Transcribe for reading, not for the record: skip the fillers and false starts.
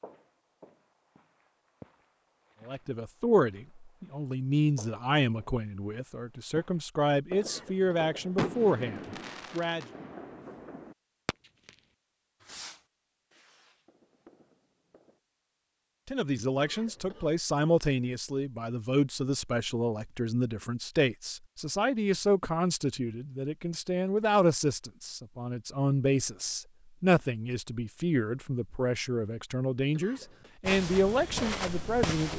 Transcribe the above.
Elective authority, the only means that I am acquainted with, are to circumscribe its sphere of action beforehand, gradually. Ten of these elections took place simultaneously by the votes of the special electors in the different states. Society is so constituted that it can stand without assistance upon its own basis. Nothing is to be feared from the pressure of external dangers, and the election of the president